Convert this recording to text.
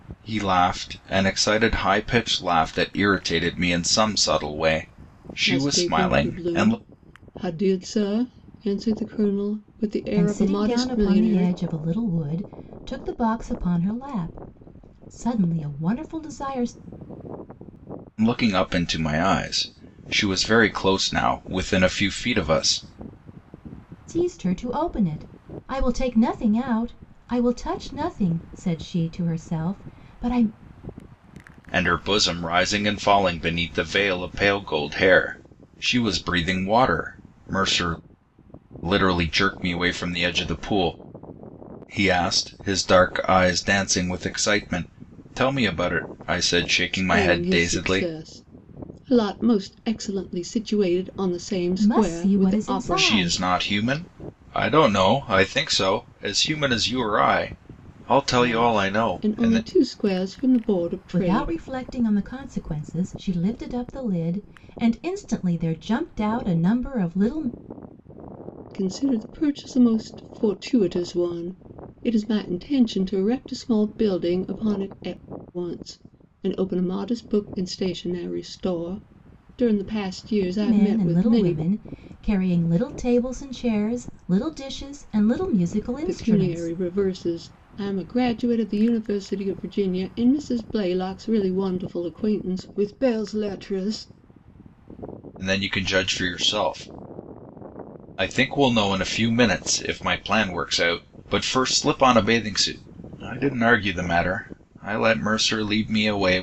He laughed, an excited high-pitched laugh that irritated me in some subtle way. She was smiling, and "How do, sir?" answered the Colonel, with the air of a modest millionaire. And sitting down upon the edge of a little wood, took the box upon her lap. Suddenly a wonderful desire... Looking up into my eyes, she was very close now, within a few feet of us. Seized her to open it. "I will take nothing out. I will touch nothing," said she to herself, "but I..." And her bosom rising and falling beneath the veil of pale gold hair. She was breathing water. Mercer literally jerked me away from the edge of the pool. He asked, his dark eyes dancing with excitement. "Tell me about it," I said, shaking my head dazedly. Success. A lot most excellently situated on the same square with the opera. She is not human? I don't know. I think so. As human as you or I. I'll tell you all I know. And only 2 squares from the Board of Trade. Without reflecting on the consequences, she lifted up the lid, and instantly there jumped out a number of little... Consider the purchase a most fortuitous one. It is my intention to erect a small building upon it at once, and open a modest book and stationery store. During the past years I have met with little many women carrying little tables and chairs, little dishes, and little musical instruments. Pecuniary reverses. I am a graduate of the University of Virginia, and Mrs. Blaylock's really wonderful acquaintance with belles lettres. And then you can judge for yourself. I think we'll know in a few minutes if my plan works out, but first slip on a bathing suit. I didn't argue the matter. I let Mercer lead me away